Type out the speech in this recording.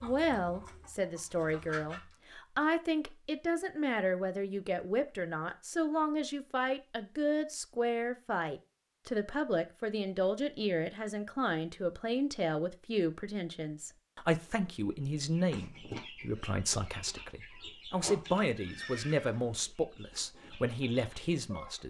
Well, said the Story Girl, I think it doesn't matter whether you get whipped or not, so long as you fight a good square fight. To the public, for the indulgent ear, it has inclined to a plain tale with few pretensions. I thank you in his name, he replied sarcastically. Alcibiades was never more spotless when he left his masters.